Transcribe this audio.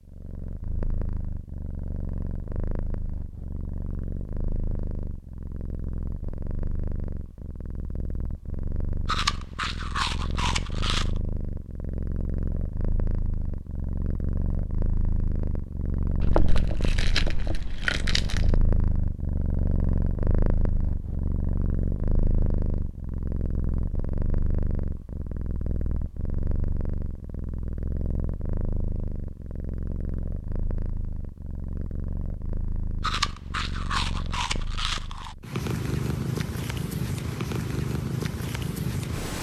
(no speech)